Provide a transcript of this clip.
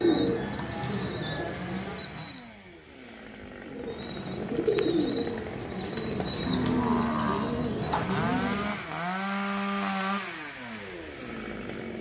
(no speech)